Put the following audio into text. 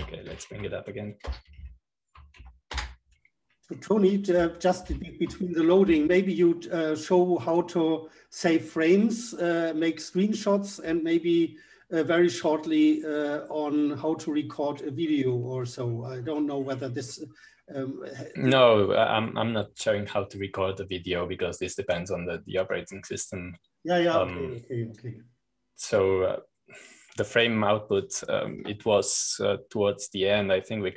Okay, let's bring it up again. So Tony, just between the loading, maybe you'd show how to save frames, make screenshots, and maybe very shortly on how to record a video or so. I don't know whether this... no, I'm not showing how to record the video because this depends on the operating system. Yeah, okay. So the frame output, it was towards the end, I think we